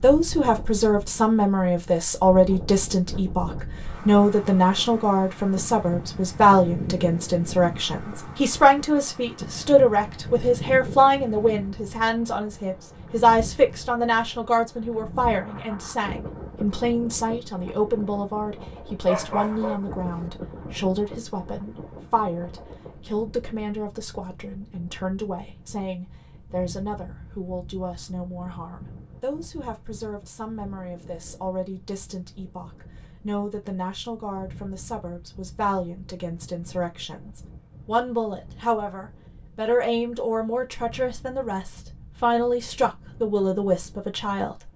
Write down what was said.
Those who have preserved some memory of this already distant epoch know that the National Guard from the suburbs was valiant against insurrections. He sprang to his feet, stood erect, with his hair flying in the wind, his hands on his hips, his eyes fixed on the National Guardsmen who were firing, and sang. In plain sight on the open boulevard, he placed one knee on the ground, shouldered his weapon, fired, killed the commander of the squadron, and turned away, saying, "There's another who will do us no more harm." Those who have preserved some memory of this already distant epoch know that the National Guard from the suburbs was valiant against insurrections. One bullet, however, better aimed or more treacherous than the rest, finally struck the will-o'-the-wisp of a child.